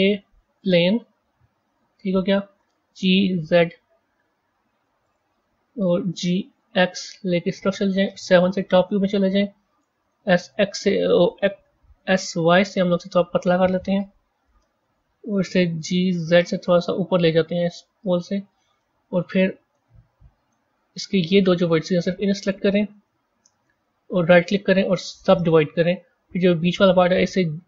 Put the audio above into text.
Plane, ठीक हो गया, GZ और GX लेके स्ट्रक्चर जाए, 7 से टॉप व्यू में चले जाएं, SX से SY से हम लोग से थोड़ा पतला कर लेते हैं और इसे GZ से थोड़ा सा ऊपर ले जाते हैं इस पोल से, और फिर इसके ये दो जो वर्ड्स हैं सिर्फ इन्हें सेलेक्ट करें और राइट क्लिक करें और सब डिवाइड करें। फिर जो बीच वाला पार्ट है इसे